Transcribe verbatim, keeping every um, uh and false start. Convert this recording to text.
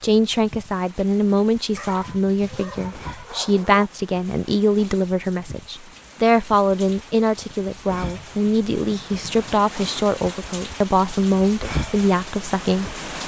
Jane shrank aside, but in a moment she saw a familiar figure. She advanced again and eagerly delivered her message. There followed an inarticulate growl. Immediately he stripped off his short overcoat. The opossum moaned, in the act of sucking.